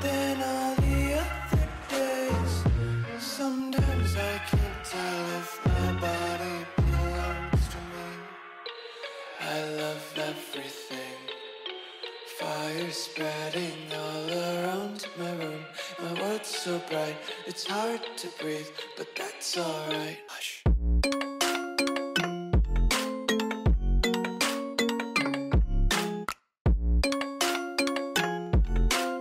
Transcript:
Then all the other days, sometimes I can't tell if my body belongs to me. I love everything. Fire spreading all around my room. My world's so bright, it's hard to breathe, but that's alright. Hush.